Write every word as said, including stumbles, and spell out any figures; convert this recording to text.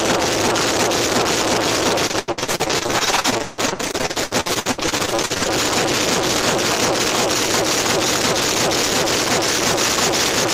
(no speech)